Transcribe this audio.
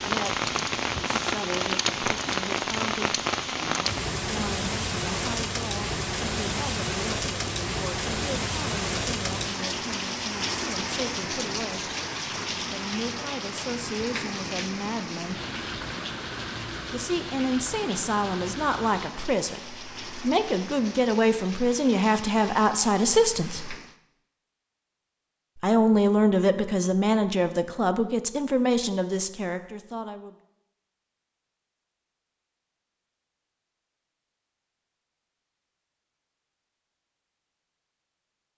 Yep, started with accounting, shaking pretty well. The Midnight Association of the Madmen. You see, an insane asylum is not like a prison. To make a good getaway from prison, you have to have outside assistance. I only learned of it because the manager of the club who gets information of this character thought I would...